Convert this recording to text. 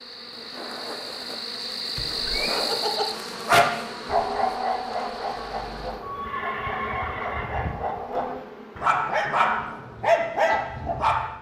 (no speech)